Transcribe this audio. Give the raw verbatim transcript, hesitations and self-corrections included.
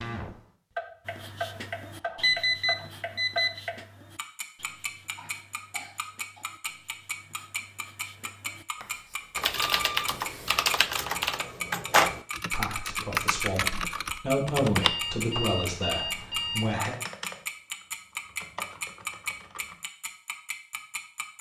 Ah, across the swamp. Known only to the dwellers there, where